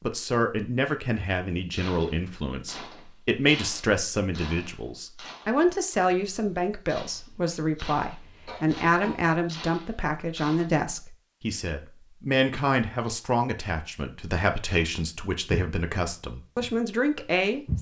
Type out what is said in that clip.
But sir, it never can have any general influence. It may distress some individuals. I want to sell you some bank bills, was the reply, and Adam Adams dumped the package on the desk. He said, mankind have a strong attachment to the habitations to which they have been accustomed. Englishman's drink, eh?